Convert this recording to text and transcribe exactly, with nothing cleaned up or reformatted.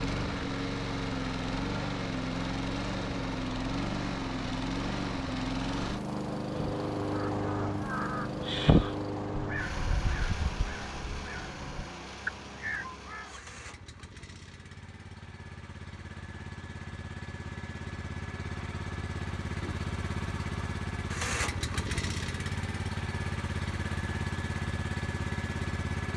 (no speech)